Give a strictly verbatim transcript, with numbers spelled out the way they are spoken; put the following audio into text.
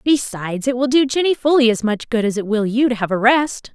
Besides, it will do Jenny fully as much good as it will you to have a rest.